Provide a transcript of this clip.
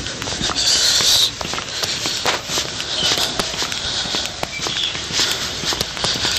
(no speech)